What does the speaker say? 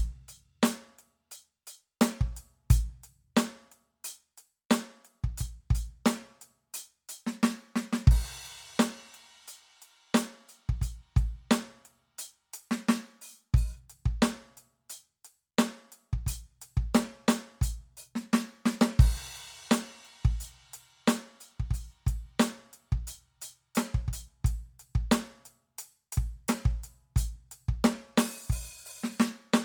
(no speech)